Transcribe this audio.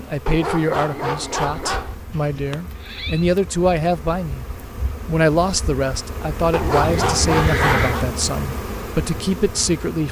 I paid for your articles, Trot, my dear, and the other 2 I have by me. When I lost the rest, I thought it wise to say nothing about that sum, but to keep it secretly